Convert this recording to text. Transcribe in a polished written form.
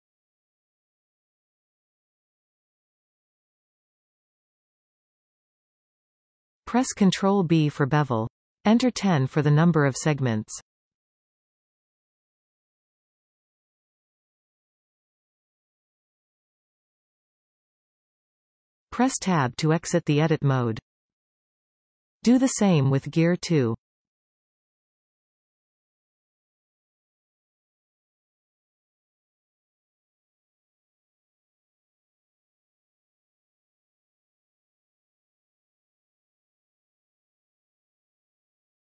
Press Ctrl B for bevel. Enter 10 for the number of segments. Press Tab to exit the edit mode. Do the same with Gear 2.